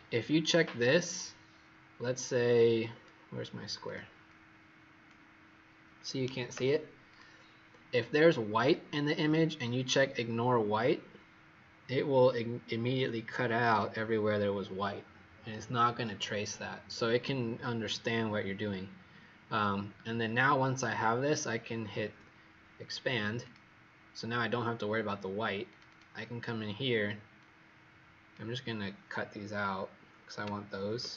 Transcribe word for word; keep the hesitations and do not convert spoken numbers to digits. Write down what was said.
if you check this, let's say, where's my square? So you can't see it. If there's white in the image and you check ignore white, it will immediately cut out everywhere there was white, and it's not going to trace that, so it can understand what you're doing. Um, and then now once I have this, I can hit expand, so now I don't have to worry about the white. I can come in here. I'm just going to cut these out because I want those.